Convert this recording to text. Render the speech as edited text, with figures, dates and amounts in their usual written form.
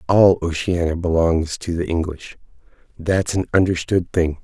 all Oceania belongs to the English. That's an understood thing.